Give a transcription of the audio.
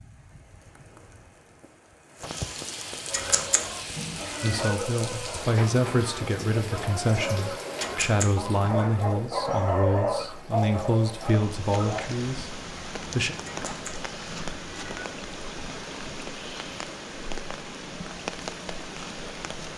Self-will. By his efforts to get rid of the concession, shadows lying on the hills, on the roads, on the enclosed fields of olive trees,